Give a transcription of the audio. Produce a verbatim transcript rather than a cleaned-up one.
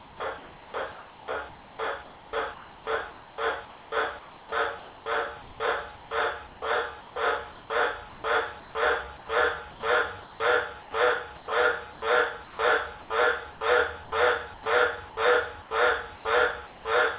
(no speech)